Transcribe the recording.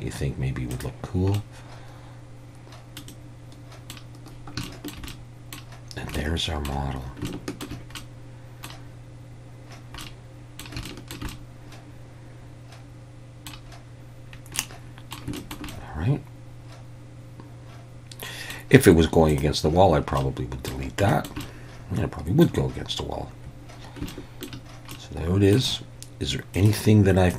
you think maybe would look cool. And there's our model. All right. If it was going against the wall, I probably would delete that. And it probably would go against the wall. So there it is. Is there anything that I've